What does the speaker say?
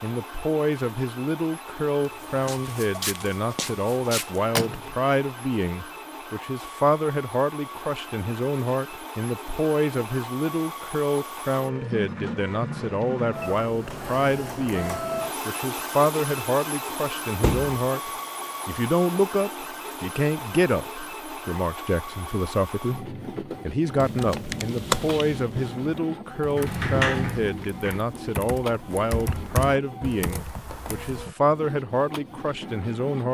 In the poise of his little curl-crowned head did there not sit all that wild pride of being, which his father had hardly crushed in his own heart? In the poise of his little curl-crowned head did there not sit all that wild pride of being, which his father had hardly crushed in his own heart? If you don't look up, you can't get up, remarks Jackson philosophically. And he's gotten up. In the poise of his little curl-crowned head did there not sit all that wild pride of being, which his father had hardly crushed in his own heart?